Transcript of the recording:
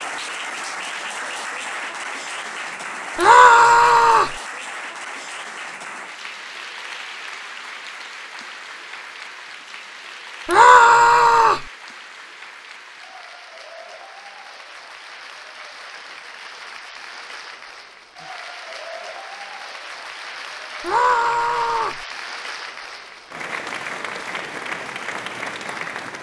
Ah! Ah! Ah!